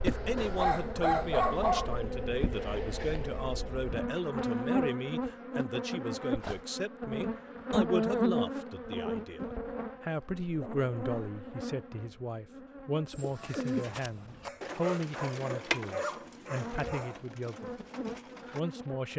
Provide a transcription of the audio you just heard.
If anyone had told me at lunchtime today that I was going to ask Rhoda Ellam to marry me and that she was going to accept me, I would have laughed at the idea. "How pretty you've grown, Dolly," he said to his wife, once more kissing her hand, holding it in one of his and patting it with the other. Once more she